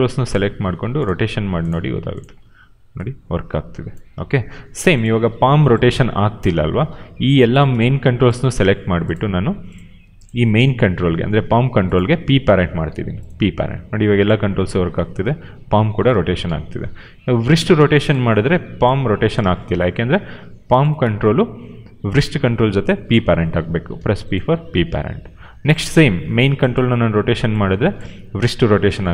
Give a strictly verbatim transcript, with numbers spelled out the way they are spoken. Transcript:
ಕ್ಲೋಸ್ನ select ಮಾಡಿಕೊಂಡು rotation ಮಾಡಿ ನೋಡಿ ಗೊತ್ತಾಗುತ್ತೆ ನೋಡಿ ವರ್ಕ್ ಆಗ್ತಿದೆ ಓಕೆ ಸೇಮ್ ಇವಾಗ ಪಾಮ್ ರೊಟೇಷನ್ ಆಗ್ತಿಲ್ಲ ಅಲ್ವಾ ಈ ಎಲ್ಲ ಮೇನ್ ಕಂಟ್ರೋಲ್ಸ್ನು ಸೆಲೆಕ್ಟ್ ಮಾಡಿಬಿಟ್ಟು ನಾನು ಈ ಮೇನ್ ಕಂಟ್ರೋಲ್ಗೆ ಅಂದರೆ ಪಾಮ್ ಕಂಟ್ರೋಲ್ಗೆ ಪಿ ಪ್ಯಾರೆಂಟ್ ಮಾಡ್ತಿದ್ದೀನಿ ಪಿ ಪ್ಯಾರೆಂಟ್ ನೋಡಿ ಇವಾಗೆಲ್ಲ ಕಂಟ್ರೋಲ್ಸ್ ವರ್ಕ್ ಆಗ್ತಿದೆ ಪಾಮ್ ಕೂಡ ರೊಟೇಷನ್ ಆಗ್ತಿದೆ ವ್ರಿಸ್ಟ್ ರೊಟೇಷನ್ ಮಾಡಿದ್ರೆ ಪಾಮ್ ರೊಟೇಷನ್ ಆಗ್ತಿಲ್ಲ ಯಾಕೆಂದರೆ ಪಾಮ್ ಕಂಟ್ರೋಲು ವ್ರಿಸ್ಟ್ ಕಂಟ್ರೋಲ್ ಜೊತೆ ಪಿ ಪ್ಯಾರೆಂಟ್ ಆಗಬೇಕು press P for P parent next same main ಕಂಟ್ರೋಲ್ನ ನಾನು ರೊಟೇಷನ್ ಮಾಡಿದ್ರೆ ವ್ರಿಸ್ಟ್ ರೊಟೇಷನ್